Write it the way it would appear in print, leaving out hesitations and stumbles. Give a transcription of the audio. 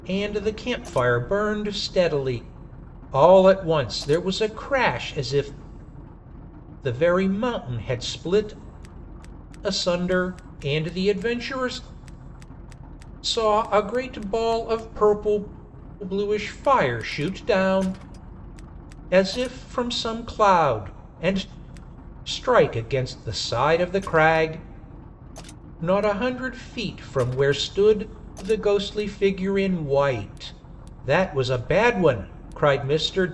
and the campfire burned steadily. All at once there was a crash as if the very mountain had split asunder, and the adventurers saw a great ball of purple-bluish fire shoot down, as if from some cloud, and strike against the side of the crag, not 100 feet from where stood the ghostly figure in white. "That was a bad one," cried Mr.